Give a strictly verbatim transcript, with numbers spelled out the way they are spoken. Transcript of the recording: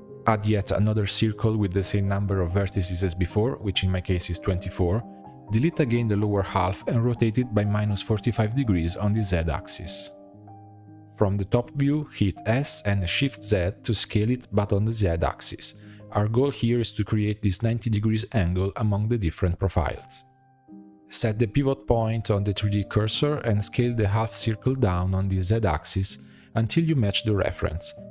add yet another circle with the same number of vertices as before, which in my case is twenty-four, delete again the lower half and rotate it by minus forty-five degrees on the Z-axis. From the top view, hit S and Shift Z to scale it but on the Z-axis. Our goal here is to create this ninety degrees angle among the different profiles. Set the pivot point on the three D cursor and scale the half circle down on the Z-axis until you match the reference,